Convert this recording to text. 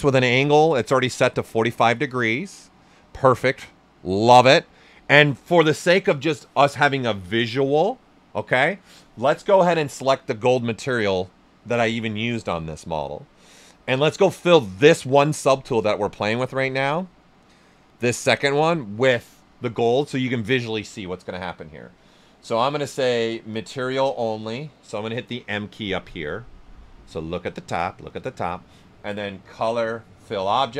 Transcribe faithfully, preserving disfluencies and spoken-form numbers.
with an angle. It's already set to forty-five degrees. Perfect. Love it. And for the sake of just us having a visual, okay, let's go ahead and select the gold material that I even used on this model. And let's go fill this one subtool that we're playing with right now, this second one, with the gold so you can visually see what's going to happen here. So I'm going to say material only. So I'm going to hit the M key up here. So look at the top, look at the top. And then color, fill object.